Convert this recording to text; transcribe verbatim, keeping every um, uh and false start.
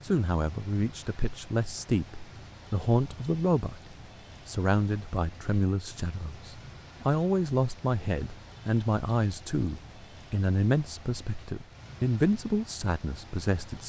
Soon, however, we reached a pitch less steep, the haunt of the roebuck, surrounded by tremulous shadows. I always lost my head, and my eyes too, in an immense perspective. Invincible sadness possessed its